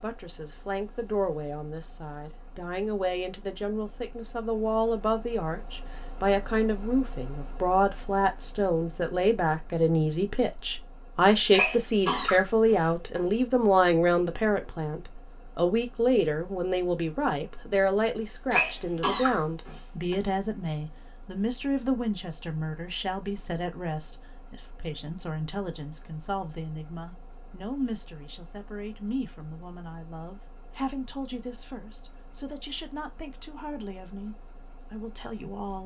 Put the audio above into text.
buttresses flanked the doorway on this side, dying away into the general thickness of the wall above the arch by a kind of roofing of broad flat stones that lay back at an easy pitch. I shake the seeds carefully out and leave them lying round the parent plant. A week later, when they will be ripe, they are lightly scratched into the ground. Be it as it may, the mystery of the Winchester murder shall be set at rest, if patience or intelligence can solve the enigma. No mystery shall separate me from the woman I love. Having told you this first, so that you should not think too hardly of me, I will tell you all.